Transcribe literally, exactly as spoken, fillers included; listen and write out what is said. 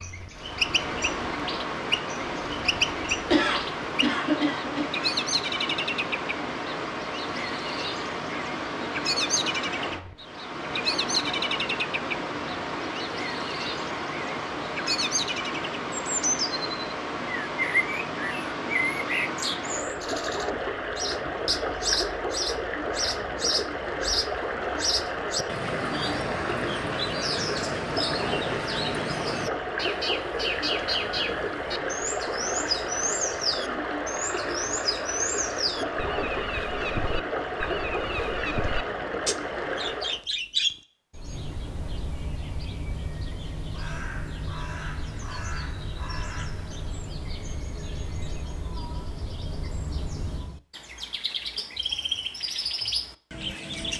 (no speech)